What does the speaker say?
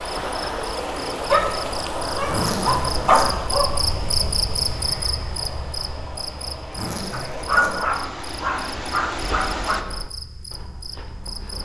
(no speech)